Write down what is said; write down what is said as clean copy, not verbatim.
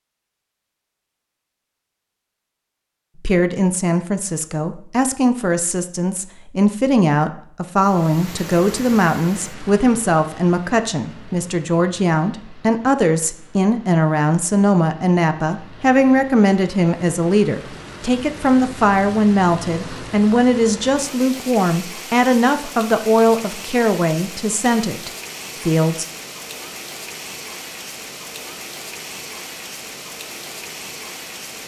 appeared in San Francisco asking for assistance in fitting out a following to go to the mountains with himself and McCutcheon, Mr. George Yount, and others in and around Sonoma and Napa, having recommended him as a leader. Take it from the fire when melted, and when it is just lukewarm, add enough of the oil of caraway to scent it. Fields.